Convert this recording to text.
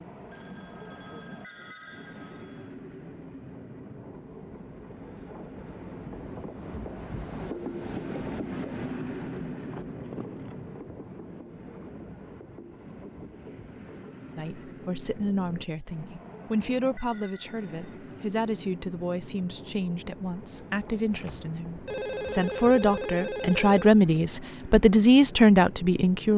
Night, or sit in an armchair thinking. When Fyodor Pavlovich heard of it, his attitude to the boy seemed changed at once. Active interest in him. Sent for a doctor and tried remedies, but the disease turned out to be incurable.